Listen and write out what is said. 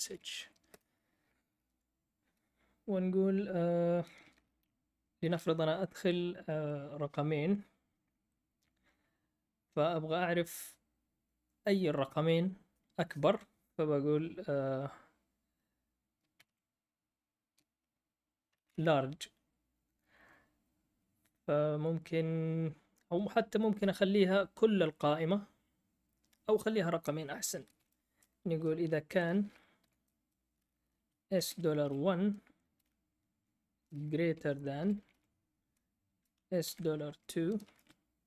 Such ونقول لنفرض أنا أدخل رقمين، فأبغى أعرف أي الرقمين أكبر، فبقول large. فممكن أو حتى ممكن أخليها كل القائمة أو خليها رقمين أحسن. نقول إذا كان $1 greater than $2